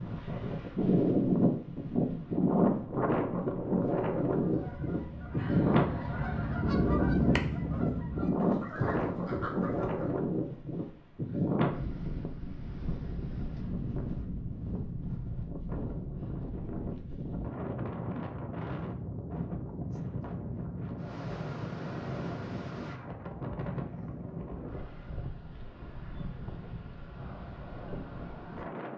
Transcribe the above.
(no speech)